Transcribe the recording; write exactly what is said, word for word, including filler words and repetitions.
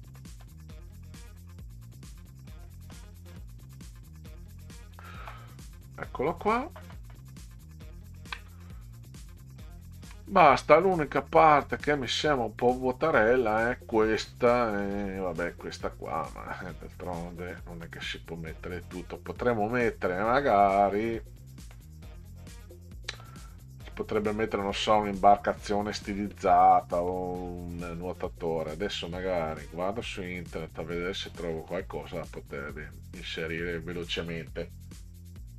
Eccolo qua. Basta, l'unica parte che mi sembra un po' vuotarella è questa, e vabbè, questa qua, ma d'altronde non è che si può mettere tutto. Potremmo mettere magari, si potrebbe mettere, non so, un'imbarcazione stilizzata o un nuotatore. Adesso magari vado su internet a vedere se trovo qualcosa da poter inserire velocemente.